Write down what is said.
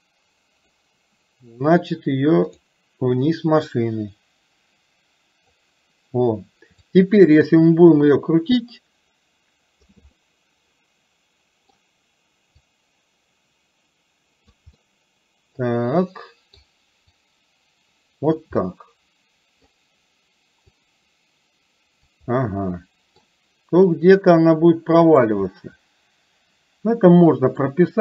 Значит, ее вниз машины. О. Теперь, если мы будем ее крутить, так, вот так. Ага. То где-то она будет проваливаться. Это можно прописать.